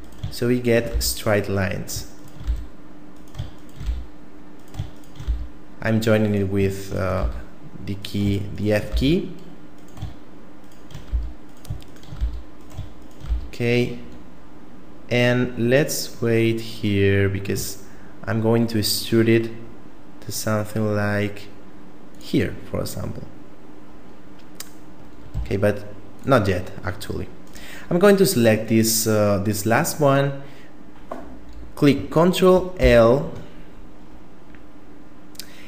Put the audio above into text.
So we get straight lines. I'm joining it with the F key. Okay, and let's wait here because I'm going to extrude it to something like here, for example. Okay, but not yet actually. I'm going to select this this last one, click Ctrl L,